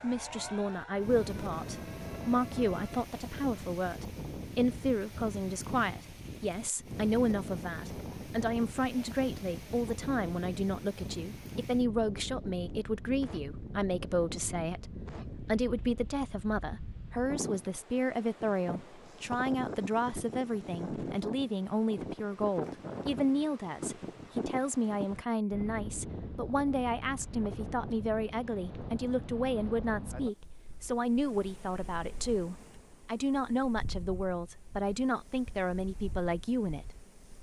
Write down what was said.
Mistress Lorna, I will depart. Mark you, I thought that a powerful word. In fear of causing disquiet. Yes, I know enough of that. And I am frightened greatly, all the time when I do not look at you. If any rogue shot me, it would grieve you, I make bold to say it. And it would be the death of mother. Hers was the spear of Ithuriel, trying out the dross of everything, and leaving only the pure gold. Even Neil does. He tells me I am kind and nice, but one day I asked him if he thought me very ugly, and he looked away and would not speak, so I knew what he thought about it too. I do not know much of the world, but I do not think there are many people like you in it.